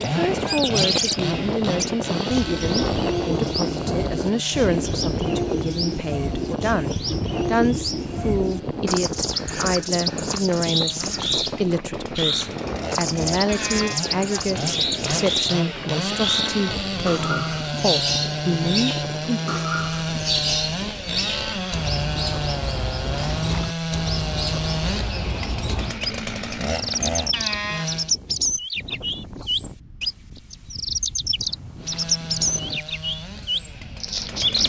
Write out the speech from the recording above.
First 4 words agreed in denoting something given or deposited as an assurance of something to be given, paid, or done. Dunce, fool, idiot, idler, ignoramus, illiterate person. Abnormality, aggregate, exception, monstrosity, total. False, human, impure.